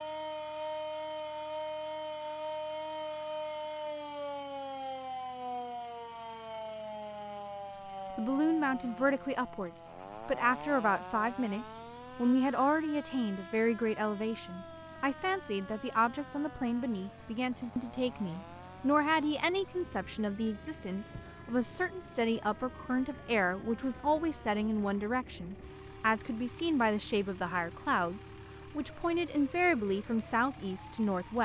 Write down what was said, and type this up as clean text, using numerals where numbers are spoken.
The balloon mounted vertically upwards, but after about 5 minutes, when we had already attained a very great elevation, I fancied that the objects on the plain beneath began to take me, nor had he any conception of the existence of a certain steady upper current of air which was always setting in one direction, as could be seen by the shape of the higher clouds, which pointed invariably from southeast to northwest.